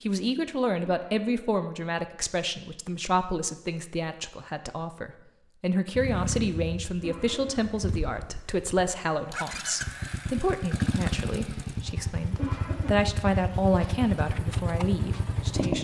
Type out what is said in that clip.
He was eager to learn about every form of dramatic expression which the metropolis of things theatrical had to offer, and her curiosity ranged from the official temples of the art to its less hallowed haunts. Important, naturally, she explained, that I should find out all I can about her before I leave.